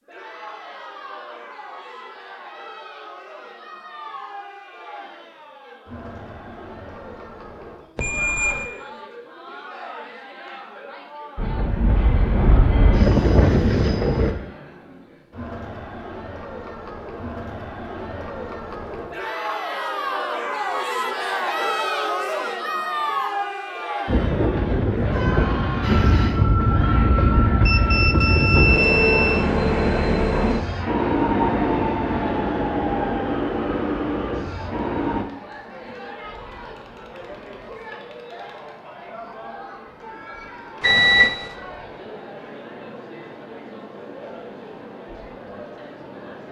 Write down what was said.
(no speech)